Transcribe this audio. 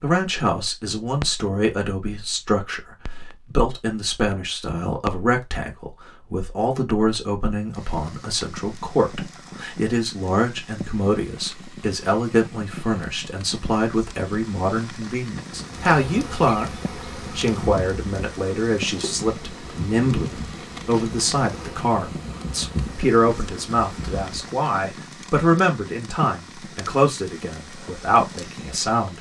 The ranch house is a one-story adobe structure built in the Spanish style of a rectangle with all the doors opening upon a central court. It is large and commodious, is elegantly furnished and supplied with every modern convenience. "How you, Clark?" she inquired a minute later as she slipped nimbly over the side of the car. Peter opened his mouth to ask why, but remembered in time and closed it again without making a sound.